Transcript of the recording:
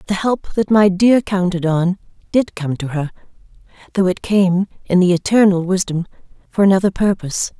The help that my dear counted on did come to her, though it came, in the eternal wisdom, for another purpose.